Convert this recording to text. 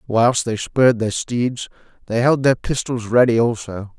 Whilst they spurred their steeds, they held their pistols ready also.